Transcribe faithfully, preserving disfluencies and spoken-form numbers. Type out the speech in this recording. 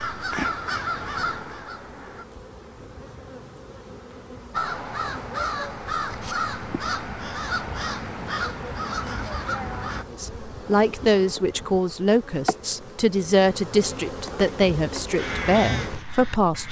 like those which cause locusts to desert a district that they have stripped bare for pasture.